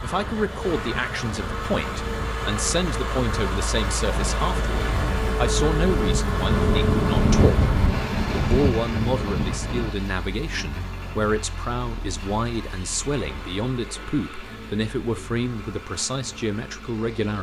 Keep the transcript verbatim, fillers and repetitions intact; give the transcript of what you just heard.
If I could record the actions of the point, and send the point over the same surface afterward, I saw no reason why the fleet would not talk. Or one moderately skilled in navigation, where its prow is wide and swelling beyond its poop than if it were framed with a precise geometrical regularity.